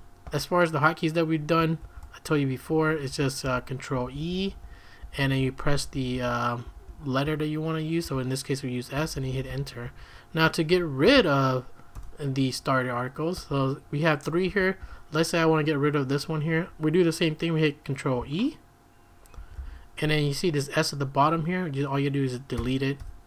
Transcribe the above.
As far as the hotkeys that we've done, I told you before, it's just Control E, and then you press the letter that you want to use. So in this case we use S, and you hit enter. Now to get rid of the started articles, so we have 3 here. Let's say I want to get rid of this one here. We do the same thing. We hit Control E, and then you see this S at the bottom here. All you do is delete it,